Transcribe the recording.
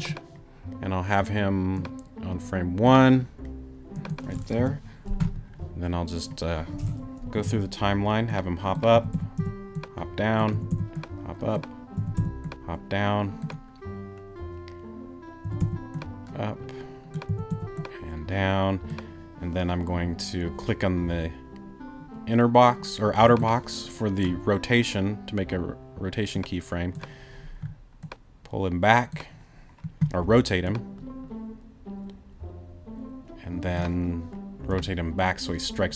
and I'll have him on frame 1 right there. And then I'll just go through the timeline, have him hop up, hop down, hop up, hop down, up, and down. And then I'm going to click on the inner box or outer box for the rotation to make a rotation keyframe. Pull him back, or rotate him, and then rotate him back so he strikes